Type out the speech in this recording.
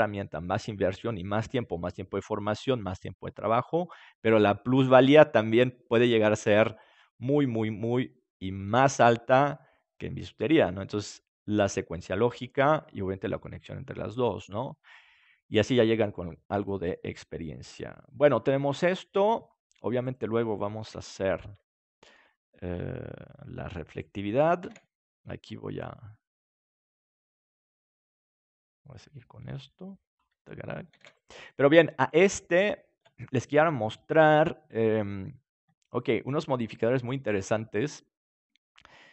herramienta, más inversión y más tiempo de formación, más tiempo de trabajo, pero la plusvalía también puede llegar a ser muy, muy, muy y más alta que en bisutería, ¿no? Entonces, la secuencia lógica y obviamente la conexión entre las dos, ¿no? Y así ya llegan con algo de experiencia. Bueno, tenemos esto. Obviamente luego vamos a hacer la reflectividad. Aquí voy a seguir con esto. Pero bien, a les quiero mostrar unos modificadores muy interesantes